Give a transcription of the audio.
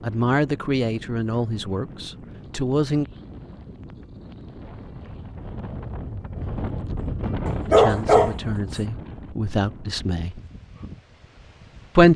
admire the Creator and all his works, to us in chance of eternity without dismay.